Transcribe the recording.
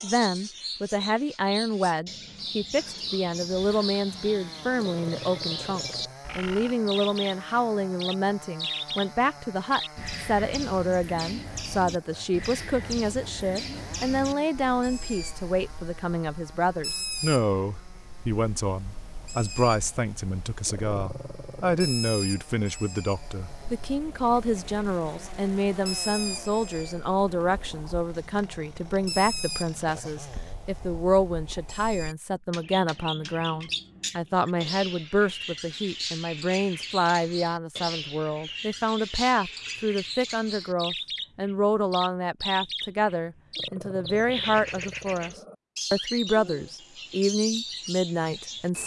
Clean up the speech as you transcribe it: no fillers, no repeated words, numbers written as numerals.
Then, with a heavy iron wedge, he fixed the end of the little man's beard firmly in the oaken trunk, and leaving the little man howling and lamenting, went back to the hut, set it in order again, saw that the sheep was cooking as it should, and then lay down in peace to wait for the coming of his brothers. "No," he went on, as Bryce thanked him and took a cigar. "I didn't know you'd finish with the doctor." The king called his generals and made them send soldiers in all directions over the country to bring back the princesses, if the whirlwind should tire and set them again upon the ground. I thought my head would burst with the heat and my brains fly beyond the seventh world. They found a path through the thick undergrowth and rode along that path together into the very heart of the forest. Our 3 brothers, evening, midnight, and